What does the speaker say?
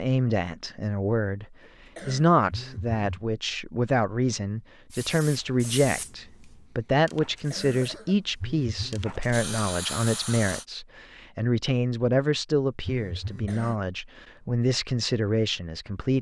aimed at, in a word, is not that which, without reason, determines to reject, but that which considers each piece of apparent knowledge on its merits, and retains whatever still appears to be knowledge when this consideration is complete